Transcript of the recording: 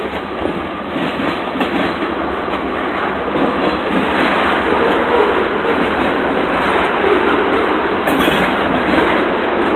(no speech)